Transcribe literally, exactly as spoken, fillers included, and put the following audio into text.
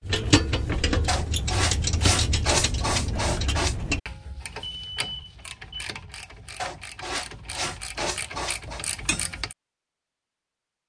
(no speech)